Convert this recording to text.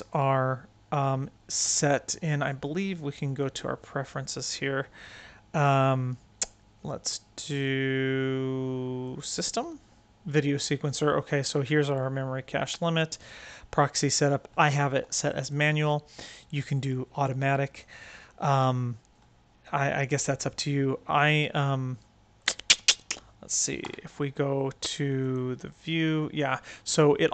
are set in, I believe we can go to our preferences here. Let's do system, video sequencer. Okay, so here's our memory cache limit. Proxy setup, I have it set as manual. You can do automatic. I guess that's up to you. Let's see if we go to the view. Yeah, so it